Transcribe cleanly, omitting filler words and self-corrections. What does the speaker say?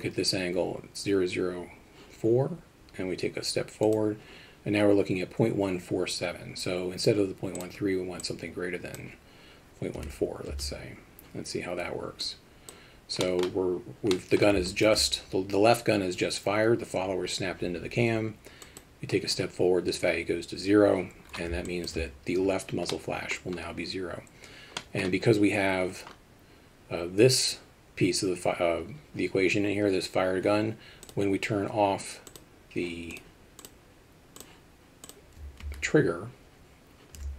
at this angle at 0.004, and we take a step forward, and now we're looking at 0.147. So instead of the 0.13, we want something greater than 0.14, let's say. Let's see how that works. So the gun is the left gun is just fired, the follower snapped into the cam. We take a step forward, this value goes to 0, and that means that the left muzzle flash will now be 0. And because we have this piece of the equation in here, this fired gun, when we turn off the trigger,